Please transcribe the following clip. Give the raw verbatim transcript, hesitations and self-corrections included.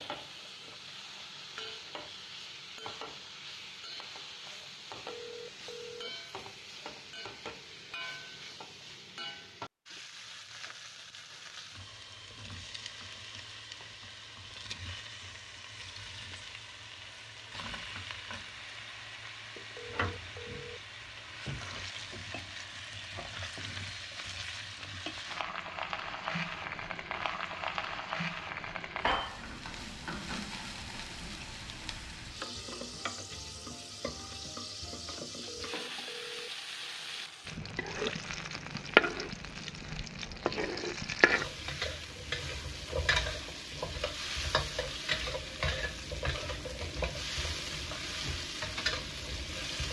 (no speech)